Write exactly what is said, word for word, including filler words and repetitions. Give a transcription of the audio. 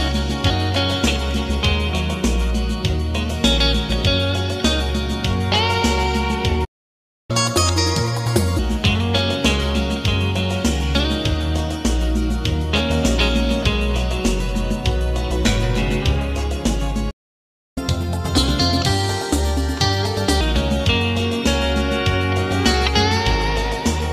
(no speech)